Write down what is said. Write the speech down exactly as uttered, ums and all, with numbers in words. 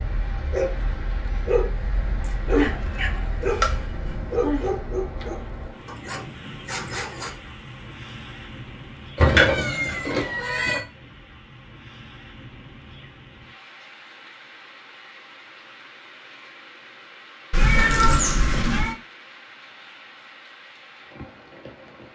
(no speech)